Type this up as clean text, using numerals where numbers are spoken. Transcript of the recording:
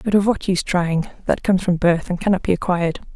but of what use trying? That comes from birth and cannot be acquired.